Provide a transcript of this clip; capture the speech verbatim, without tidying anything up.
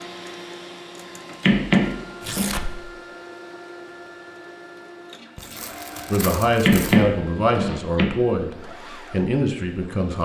where the highest mechanical devices are employed and industry becomes